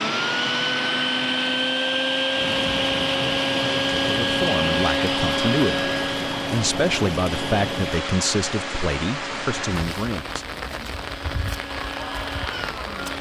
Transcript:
Lack of continuity, and especially by the fact that they consist of platy crystalline grains.